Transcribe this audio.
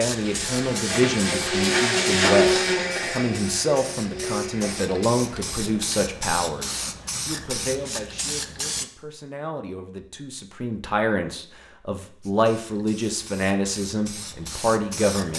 the eternal division between East and West, coming himself from the continent that alone could produce such powers. He would prevail by sheer force of personality over the two supreme tyrants of life, religious fanaticism, and party government.